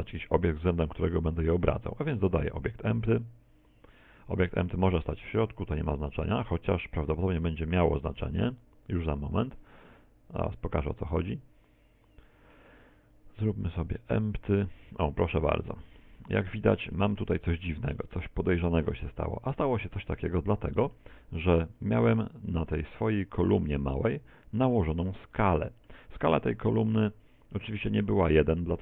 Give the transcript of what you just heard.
jakiś obiekt względem którego będę je obracał, a więc dodaję obiekt empty. Obiekt empty może stać w środku, to nie ma znaczenia, chociaż prawdopodobnie będzie miało znaczenie, już za moment. Zaraz pokażę, o co chodzi. Zróbmy sobie empty. O, proszę bardzo. Jak widać, mam tutaj coś dziwnego, coś podejrzanego się stało. A stało się coś takiego dlatego, że miałem na tej swojej kolumnie małej nałożoną skalę. Skala tej kolumny oczywiście nie była 1,